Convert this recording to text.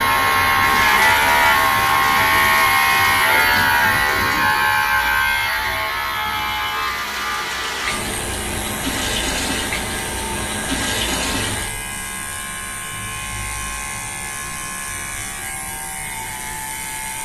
(no speech)